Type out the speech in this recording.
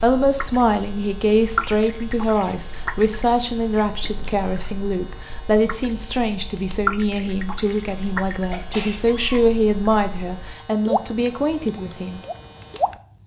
Almost smiling, he gazed straight into her eyes with such an enraptured, caressing look that it seemed strange to be so near him, to look at him like that, to be so sure he admired her and not to be acquainted with him.